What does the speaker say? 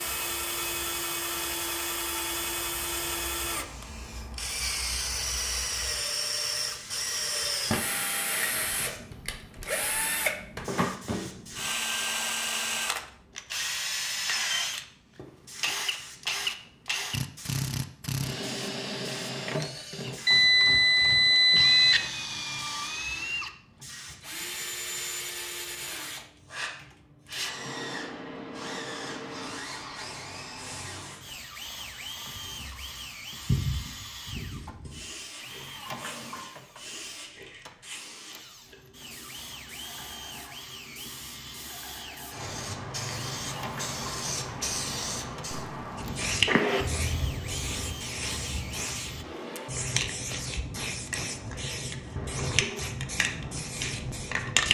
(no speech)